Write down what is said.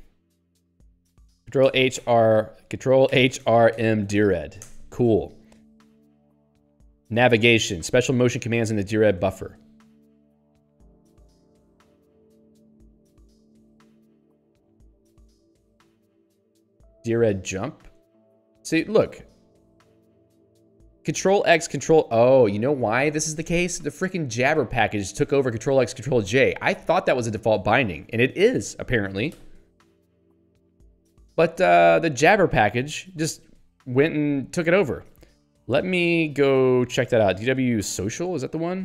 Control HRM DRED. Cool. Navigation. Special motion commands in the DRED buffer. DRED jump. See, look. Control X, Control... Oh, you know why this is the case? The freaking Jabber package took over Control X, Control J. I thought that was a default binding, and it is, apparently. But the Jabber package just went and took it over. Let me go check that out. DW Social, is that the one?